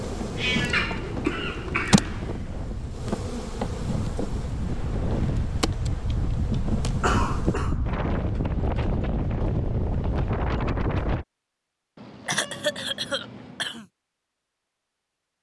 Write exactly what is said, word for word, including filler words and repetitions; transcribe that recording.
(no speech)